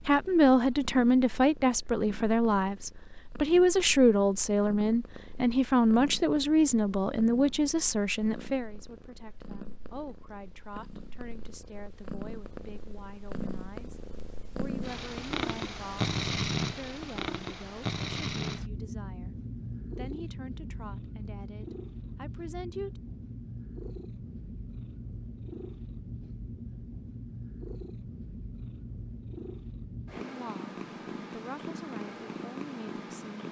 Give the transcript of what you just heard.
Cap'n Bill had determined to fight desperately for their lives, but he was a shrewd old sailorman, and he found much that was reasonable in the witch's assertion that fairies would protect them. "Oh!" cried Trot, turning to stare at the boy with big, wide-open eyes. "Were you ever in the Land of Oz? Very well, Indigo. It shall be as you desire." Then he turned to Trot and added, "I present you the ruffles around you only made him seem